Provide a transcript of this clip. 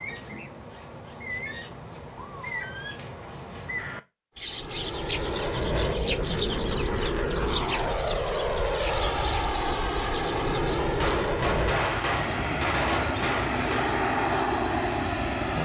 (no speech)